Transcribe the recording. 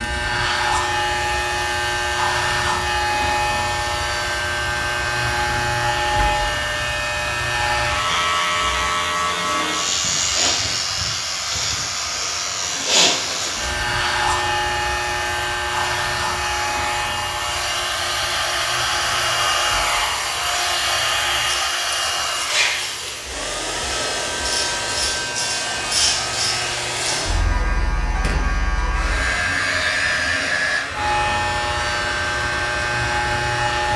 (no speech)